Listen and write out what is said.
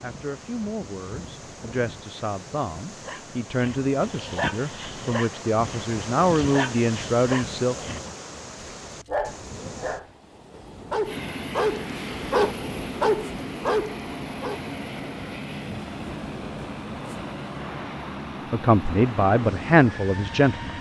After a few more words, addressed to Sabam, he turned to the other soldier, from which the officers now removed the enshrouding silk. Accompanied by but a handful of his gentlemen.